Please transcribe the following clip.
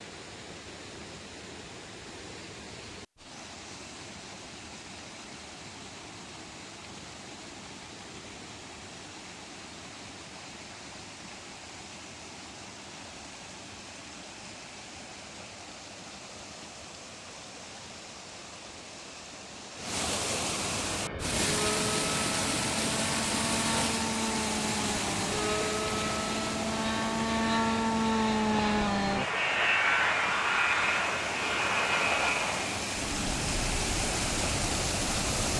(no speech)